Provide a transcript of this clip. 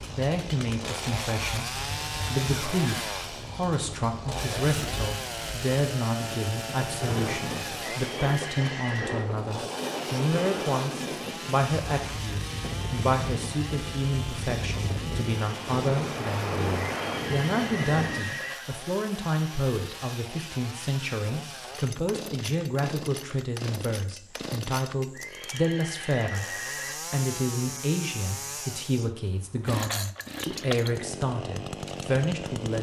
They actimate this impression, but the priest, horror-struck of his recital, dared not give him absolution, but passed him on to another, knowing her at once, by her attributes, and by her superhuman perfection, to be none other than Lear. Leonardo Dati, a Florentine poet of the 15th century, composed a geographical treatise in verse entitled Della Sfera, and it is in Asia that he locates the garden Eric started, furnished with